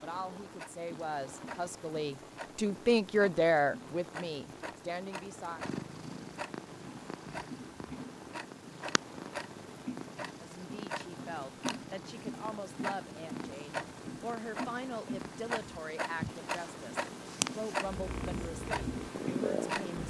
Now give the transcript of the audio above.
But all he could say was, huskily, "To think you're there with me, standing beside me." As indeed she felt that she could almost love Aunt Jane for her final, if dilatory, act of justice. Throat rumbled thunderously, and words came